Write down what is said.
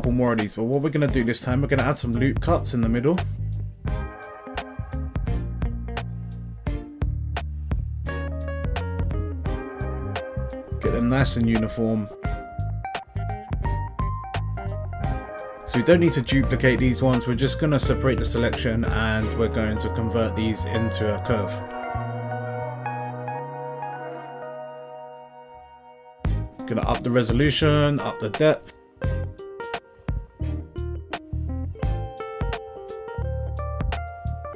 more of these, but what we're going to do this time, we're going to add some loop cuts in the middle. Get them nice and uniform. So we don't need to duplicate these ones, we're just going to separate the selection and we're going to convert these into a curve. Going to up the resolution, up the depth.